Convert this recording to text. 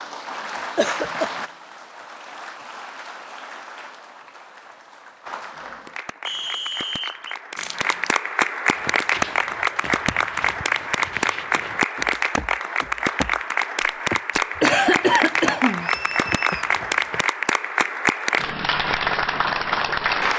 (no speech)